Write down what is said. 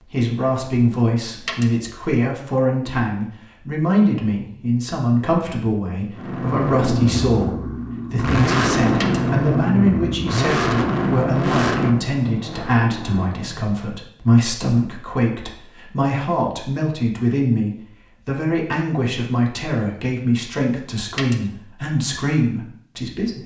His rasping voice, with its queer foreign tang, reminded me, in some uncomfortable way, of a rusty saw. The things he said, and the manner in which he said them, were alike intended to add to my discomfort. My stomach quaked, my heart melted within me, the very anguish of my terror gave me strength to scream, and scream. 'Tis business.